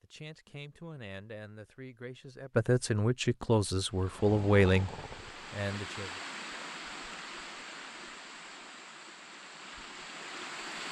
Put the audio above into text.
The chant came to an end, and the three gracious epithets in which it closes were full of wailing, and the children